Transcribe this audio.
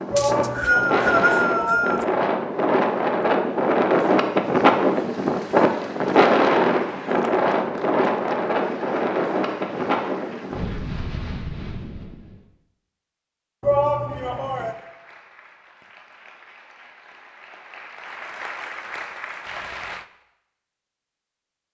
(no speech)